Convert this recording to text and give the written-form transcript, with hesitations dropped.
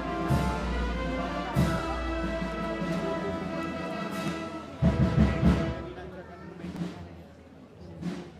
(no speech)